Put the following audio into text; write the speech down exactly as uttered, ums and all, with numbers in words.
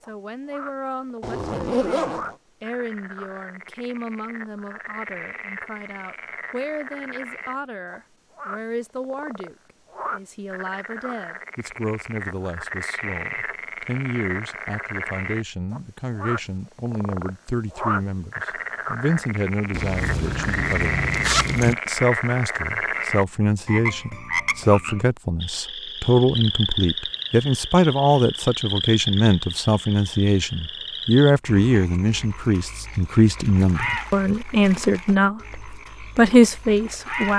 So when they were on the western front, Arinbjorn came among them of Otter and cried out, "Where then is Otter? Where is the Warduke? Is he alive or dead?" Its growth, nevertheless, was slow. Ten years after the foundation, the congregation only numbered thirty-three members. Vincent had no desire to achieve otherwise. It meant self-mastery, self-renunciation, self-forgetfulness, total and complete. Yet in spite of all that such a vocation meant of self-renunciation, year after year the mission priests increased in number. One answered not, but his face waxed